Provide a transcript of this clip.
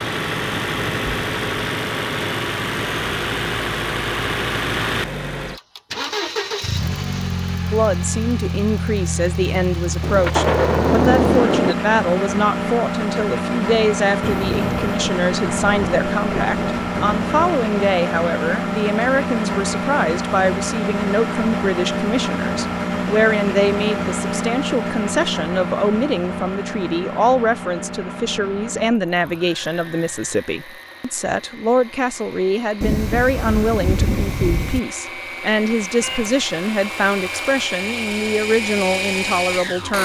Blood seemed to increase as the end was approached, but that fortunate battle was not fought until a few days after the 8 commissioners had signed their compact. On the following day, however, the Americans were surprised by receiving a note from the British commissioners, wherein they made the substantial concession of omitting from the treaty all reference to the fisheries and the navigation of the Mississippi. Lord Castlereagh had been very unwilling to conclude peace, and his disposition had found expression in the original intolerable terms